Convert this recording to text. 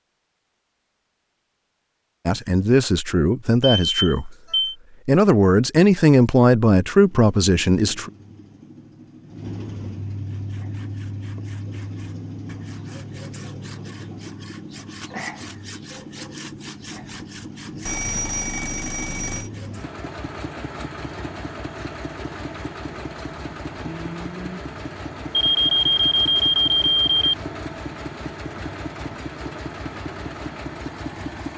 and this is true, then that is true. In other words, anything implied by a true proposition is true.